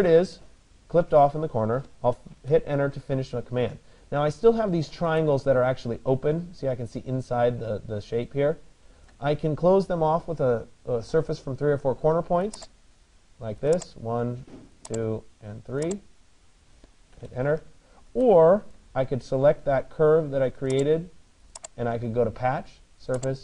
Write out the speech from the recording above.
it is, clipped off in the corner. I'll hit enter to finish my command. Now I still have these triangles that are actually open. See, I can see inside the shape here. I can close them off with a surface from 3 or 4 corner points, like this, 1, 2, and 3. Hit enter. Or I could select that curve that I created, and I could go to Patch, Surface,